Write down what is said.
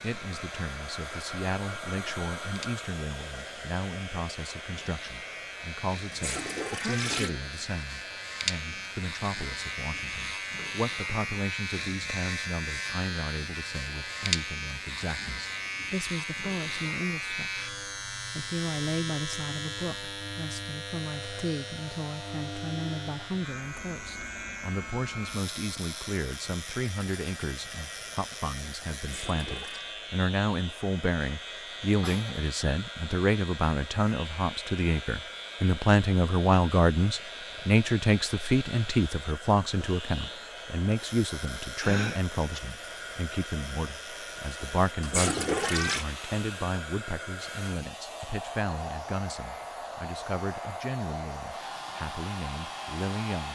It is the terminus of the Seattle, Lakeshore, and Eastern Railroad, now in process of construction, and calls itself the Twin City of the Sound and the metropolis of Washington. What the populations of these towns number, I am not able to say with anything like exactness. This was the forest near Inglesbrook, and here I lay by the side of a brook, resting from my fatigue until I felt tormented by hunger and thirst. On the portions most easily cleared, some 300 acres of hop vines have been planted, and are now in full bearing, yielding, it is said, at the rate of about a ton of hops to the acre. In the planting of her wild gardens, nature takes the feet and teeth of her flocks into account, and makes use of them to train and cultivate, and keep them in order, as the bark and buds of the tree are tended by woodpeckers and linnets. In Pitch Valley at Gunnison, I discovered a genuine lily, happily named Lily Young.